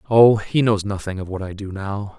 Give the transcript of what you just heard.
Oh, he knows nothing of what I do now.